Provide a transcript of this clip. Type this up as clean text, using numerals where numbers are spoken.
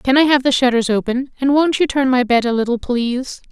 Can I have the shutters open, and won't you turn my bed a little, please?